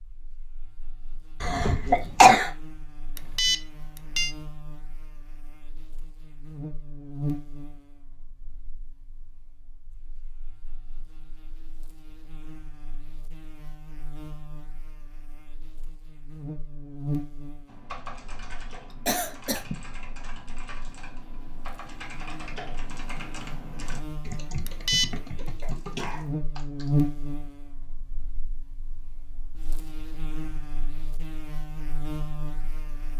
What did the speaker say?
(no speech)